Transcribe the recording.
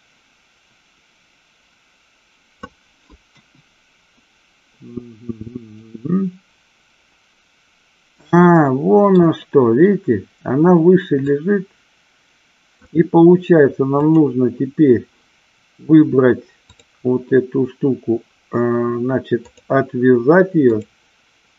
Вон на что, видите, она выше лежит. И получается, нам нужно теперь выбрать вот эту штуку, значит, отвязать ее